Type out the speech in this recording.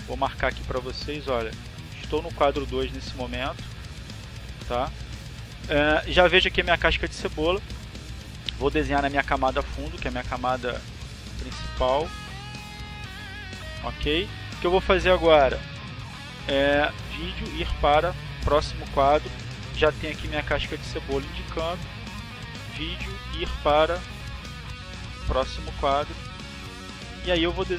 Vou marcar aqui para vocês, olha, estou no quadro 2 nesse momento, tá? Já vejo aqui a minha casca de cebola. Vou desenhar na minha camada fundo, que é a minha camada principal. Ok? O que eu vou fazer agora é vídeo, ir para próximo quadro. Já tem aqui minha casca de cebola indicando. Vídeo, ir para próximo quadro. E aí eu vou desenhar